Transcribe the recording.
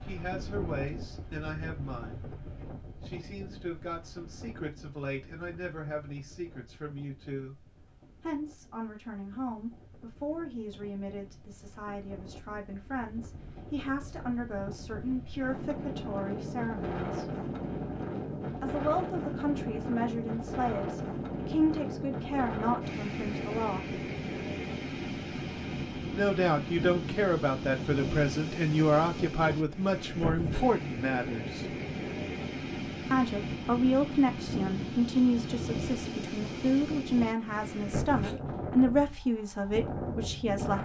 She has her ways, and I have mine. She seems to have got some secrets of late, and I never have any secrets from you two. Hence, on returning home, before he is readmitted to the society of his tribe and friends, he has to undergo certain purificatory ceremonies. As the wealth of the country is measured in slaves, the king takes good care not to infringe the law. No doubt you don't care about that for the present, and you are occupied with much more important matters. Magic, a real connection, continues to subsist between the food which a man has in his stomach and the refuse of it which he has left